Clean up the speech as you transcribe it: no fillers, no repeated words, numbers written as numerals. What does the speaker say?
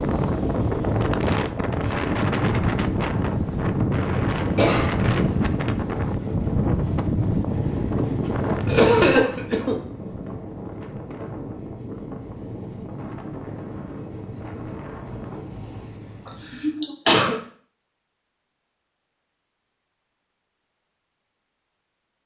(no speech)